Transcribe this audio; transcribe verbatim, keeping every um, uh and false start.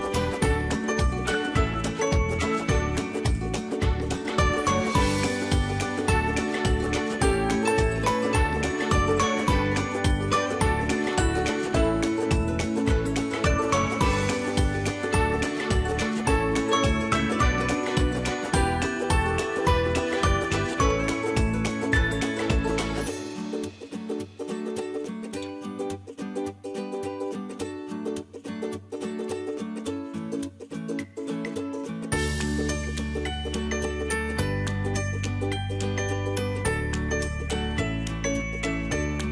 (no speech)